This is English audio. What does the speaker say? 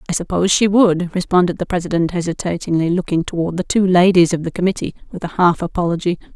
"I suppose she would," responded the President hesitatingly, looking toward the two ladies of the committee with a half apology.